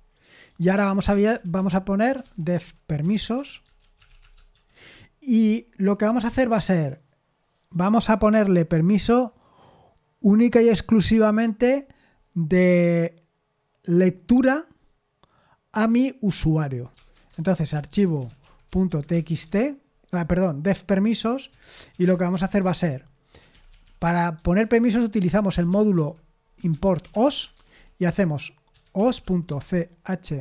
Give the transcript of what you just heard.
Y ahora vamos a poner def permisos. Y lo que vamos a hacer va a ser, vamos a ponerle permiso única y exclusivamente de lectura a mi usuario. Entonces archivo.txt, def permisos, y lo que vamos a hacer va a ser, para poner permisos utilizamos el módulo import os y hacemos os.ch